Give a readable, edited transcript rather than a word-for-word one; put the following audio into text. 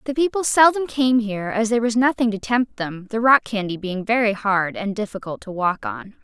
The people seldom came here as there was nothing to tempt them, the rock candy being very hard and difficult to walk on.